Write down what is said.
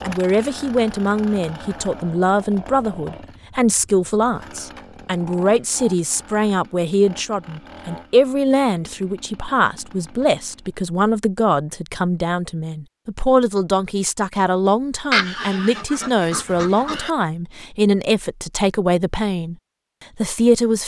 And wherever he went among men, he taught them love and brotherhood and skillful arts. And great cities sprang up where he had trodden, and every land through which he passed was blessed because one of the gods had come down to men. The poor little donkey stuck out a long tongue and licked his nose for a long time in an effort to take away the pain. The theatre was